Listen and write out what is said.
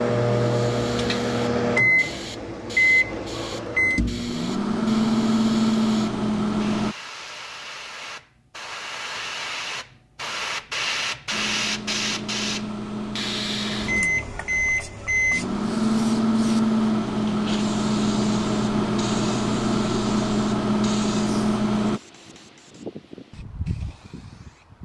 (no speech)